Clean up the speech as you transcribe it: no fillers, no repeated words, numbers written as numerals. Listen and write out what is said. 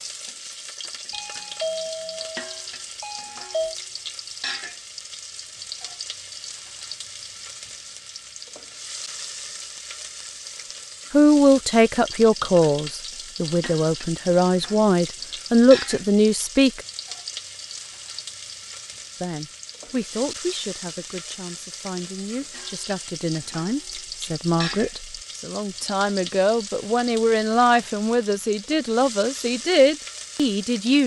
Who will take up your cause? The widow opened her eyes wide and looked at the new speaker. Then, we thought we should have a good chance of finding you just after dinner time, said Margaret. It's a long time ago, but when he were in life and with us, he did love us, he did. Did you